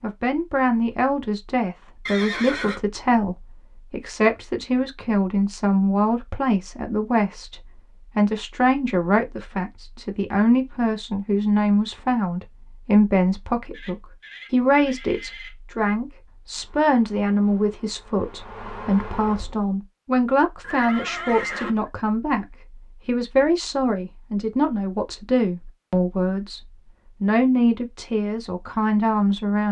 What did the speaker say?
Of Ben Brann the elder's death there was little to tell, except that he was killed in some wild place at the west, and a stranger wrote the fact to the only person whose name was found in Ben's pocketbook. He raised it, drank, spurned the animal with his foot, and passed on. When Gluck found that Schwartz did not come back, he was very sorry and did not know what to do. More words. No need of tears or kind arms around